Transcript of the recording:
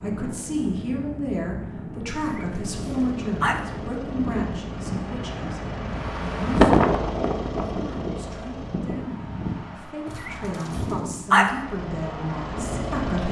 I could see here and there the track of his former journeys, broken branches and bushes. Was traveled down, a faint trail across some deeper bed of moss.